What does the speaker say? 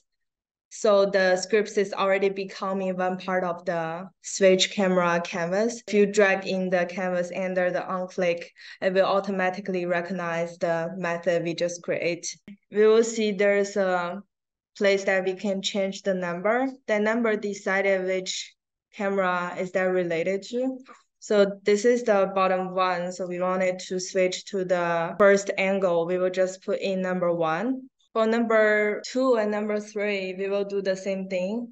So the scripts is already becoming one part of the switch camera canvas. If you drag in the canvas under the on-click, it will automatically recognize the method we just create. We will see there's a place that we can change the number. The number decided which camera is that related to. So this is the bottom one. So we wanted to switch to the first angle. We will just put in number 1. For number 2 and number 3, we will do the same thing.